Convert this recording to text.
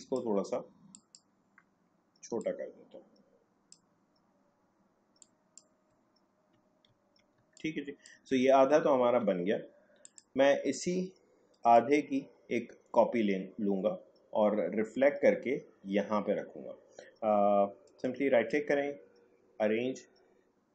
इसको थोड़ा सा छोटा कर देता हूँ। ठीक है जी। तो ये आधा तो हमारा बन गया। मैं इसी आधे की एक कॉपी ले लूँगा और रिफ्लेक्ट करके यहाँ पे रखूँगा। सिंपली राइट क्लिक करें, अरेंज,